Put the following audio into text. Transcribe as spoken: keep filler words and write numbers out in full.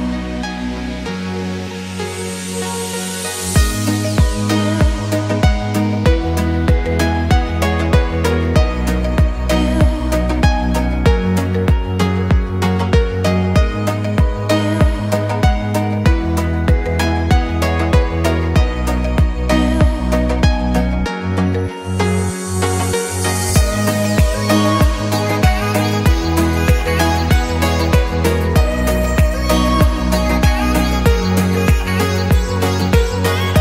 (no speech)